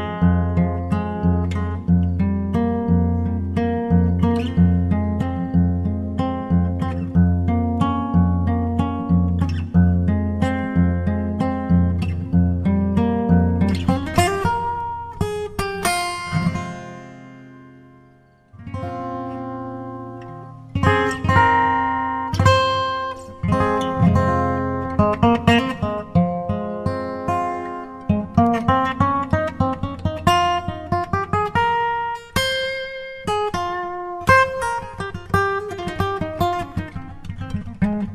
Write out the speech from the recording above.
(no speech)